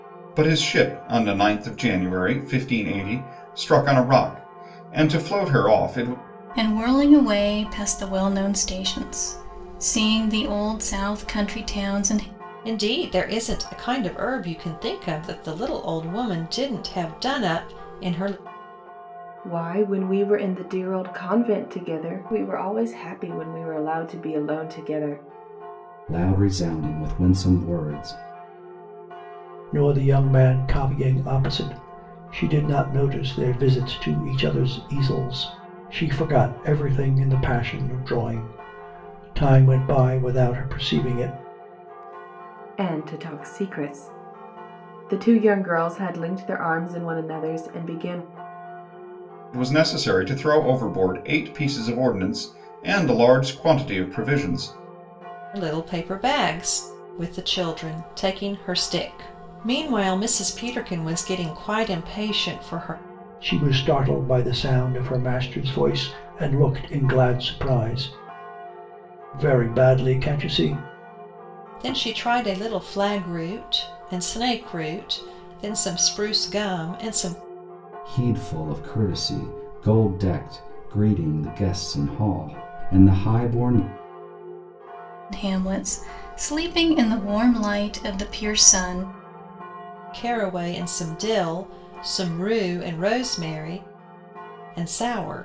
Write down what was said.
But his ship, on the 9th of January, 1580, struck on a rock, and to float her off and whirling away past the well-known stations, seeing the old south country towns and... Indeed, there isn't a kind of herb you can think of that the little old woman didn't have done up in her... Why, when we were in the dear old convent together, we were always happy when we were allowed to be alone together. Loud resounding with winsome words. Nor the young man copying opposite. She did not notice their visits to each other's easels. She forgot everything in the passion of drawing. Time went by without her perceiving it. And to talk secrets. The two young girls had linked their arms in one another's and began. It was necessary to throw overboard 8 pieces of ordnance and a large quantity of provisions. Little paper bags, with the children, taking her stick. Meanwhile, Mrs. Peterkin was getting quite impatient for her. She was startled by the sound of her master's voice and looked in glad surprise. Very badly, can't you see? Then she tried a little flag root and snake root, then some spruce gum and some... Heedful of courtesy, gold-decked, greeting the guests in hall, and the high-born hamlets, sleeping in the warm light of the pure sun. Caraway and some dill, some rue and rosemary, and sour.